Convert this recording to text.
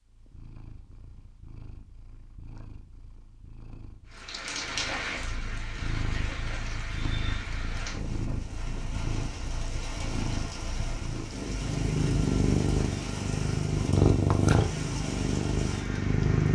(no speech)